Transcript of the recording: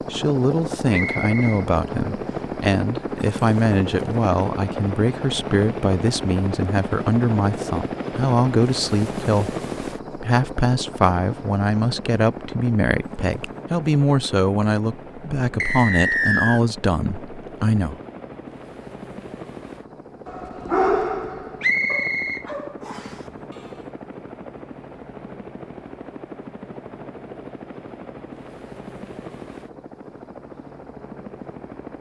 She'll little think I know about him, and, if I manage it well, I can break her spirit by this means and have her under my thumb. Now I'll go to sleep till 5:30, when I must get up to be married, Peg. It'll be more so when I look back upon it and all is done, I know.